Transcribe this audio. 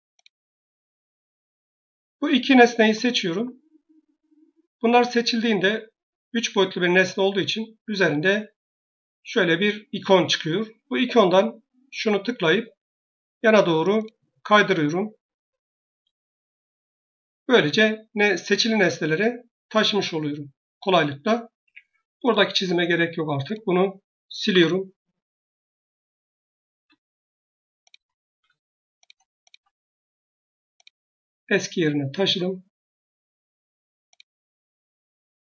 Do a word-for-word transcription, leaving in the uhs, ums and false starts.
Bu iki nesneyi seçiyorum. Bunlar seçildiğinde üç boyutlu bir nesne olduğu için üzerinde şöyle bir ikon çıkıyor. Bu ikondan şunu tıklayıp yana doğru kaydırıyorum. Böylece ne seçili nesneleri taşımış oluyorum kolaylıkla. Buradaki çizime gerek yok artık. Bunu siliyorum. Eski yerine taşıdım.